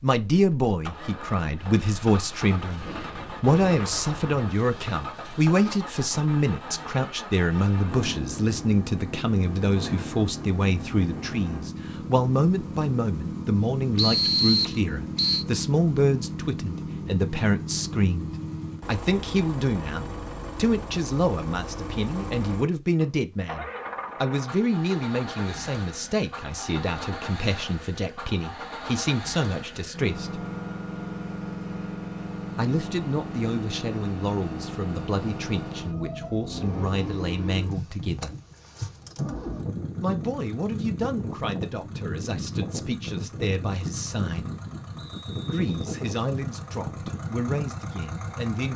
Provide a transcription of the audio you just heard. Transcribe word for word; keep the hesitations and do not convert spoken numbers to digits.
"My dear boy," he cried, with his voice trembling, "what I have suffered on your account!" We waited for some minutes, crouched there among the bushes, listening to the coming of those who forced their way through the trees, while moment by moment the morning light grew clearer, the small birds twittered, and the parrots screamed. "I think he will do now. Two inches lower, Master Penny, and he would have been a dead man." "I was very nearly making the same mistake," I said, out of compassion for Jack Penny. He seemed so much distressed. I lifted not the overshadowing laurels from the bloody trench in which horse and rider lay mangled together. "My boy, what have you done?" cried the doctor, as I stood speechless there by his side. Greaves, his eyelids dropped, were raised again, and then